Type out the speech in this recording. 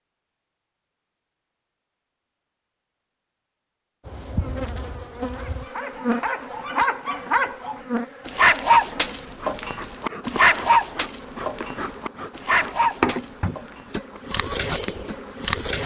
(no speech)